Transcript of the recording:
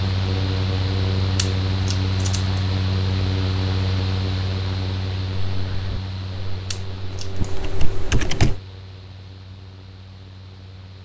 (no speech)